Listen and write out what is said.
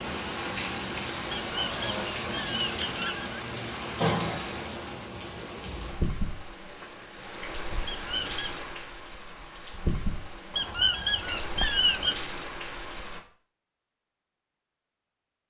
(no speech)